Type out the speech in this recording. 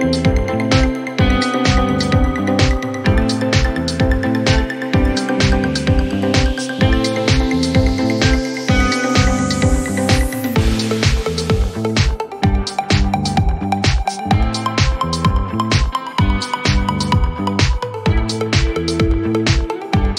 (no speech)